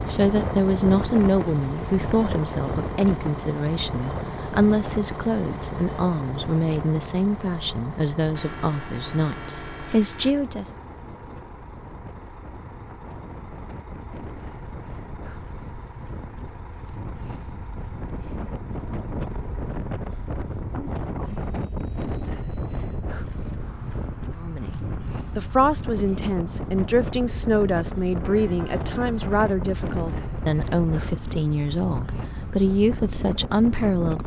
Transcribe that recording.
so that there was not a nobleman who thought himself of any consideration, unless his clothes and arms were made in the same fashion as those of Arthur's knights. His geodet... The frost was intense, and drifting snow dust made breathing at times rather difficult. Then only 15 years old, but a youth of such unparalleled